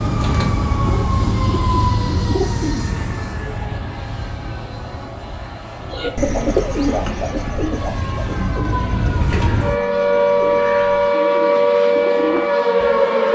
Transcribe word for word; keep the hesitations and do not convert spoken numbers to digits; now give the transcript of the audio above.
(no speech)